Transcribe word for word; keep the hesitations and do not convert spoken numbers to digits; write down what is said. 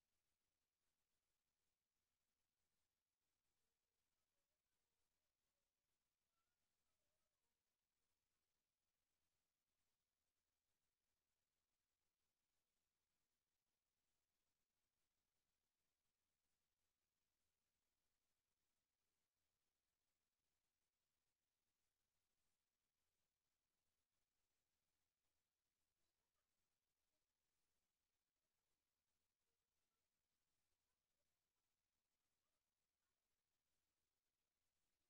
(no speech)